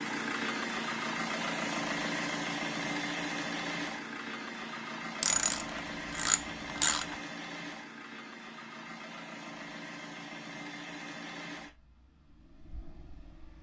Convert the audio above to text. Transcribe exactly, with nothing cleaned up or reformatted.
(no speech)